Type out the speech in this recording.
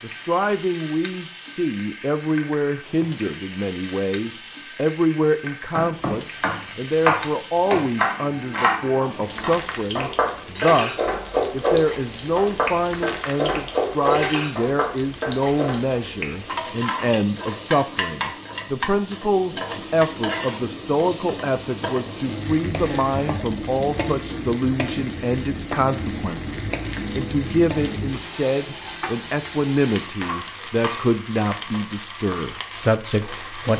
The striving we see everywhere hindered in many ways, everywhere in conflict, and therefore always under the form of suffering. Thus, if there is no final end of striving, there is no measure and end of suffering. The principal effort of the Stoical ethic was to free the mind from all such delusion and its consequences, and to give it instead an equanimity that could not be disturbed. Subject: what